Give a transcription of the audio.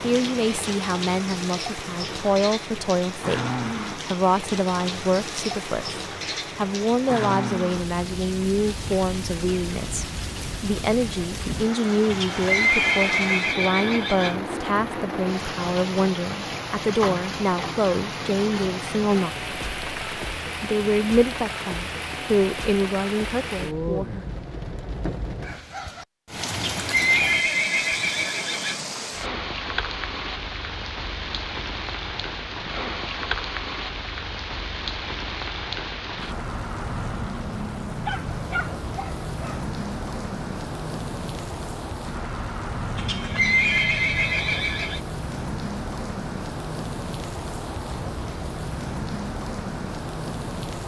Here you may see how men have multiplied toil for toil's sake, have wrought the divine work superfluous, have worn their lives away in imagining new forms of weariness. The energy, the ingenuity daily put forth in these grimy burrows tasked the brain power of wondering. At the door, now closed, Jane gave a single knock. They were admitted by Clem, who, in regarding Kirkwood, wore her.